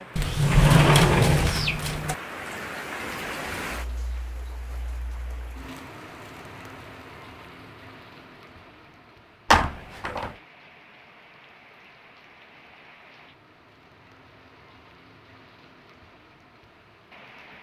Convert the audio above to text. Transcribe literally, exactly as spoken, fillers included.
(no speech)